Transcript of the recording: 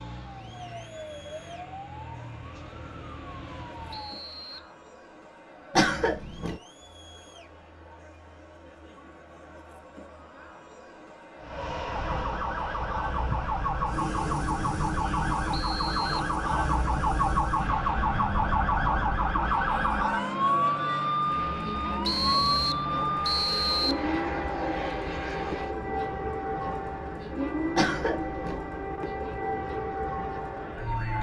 (no speech)